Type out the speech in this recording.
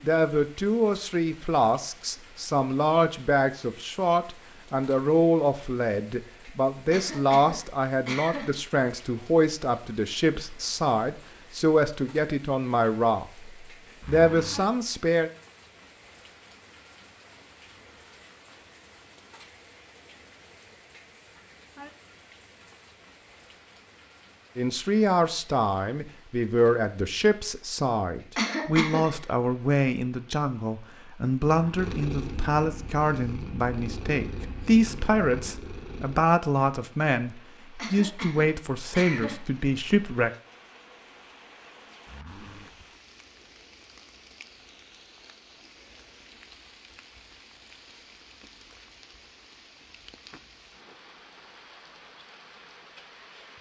There were 2 or 3 flasks, some large bags of shot, and a roll of lead, but this last I had not the strength to hoist up to the ship's side so as to get it on my raft. There were some spare In 3 hours' time we were at the ship's side. We lost our way in the jungle and blundered into the palace garden by mistake. These pirates, a bad lot of men, used to wait for sailors to be shipwrecked.